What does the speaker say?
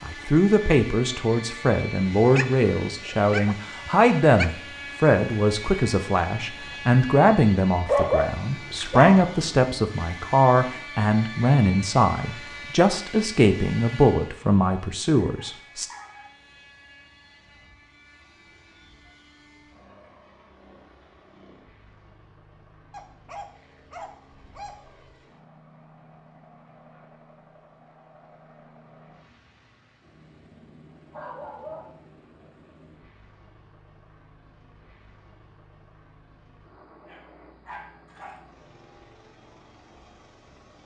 I threw the papers towards Fred and Lord Rales, shouting, "Hide them!" Fred was quick as a flash, and grabbing them off the ground, sprang up the steps of my car and ran inside, just escaping a bullet from my pursuers.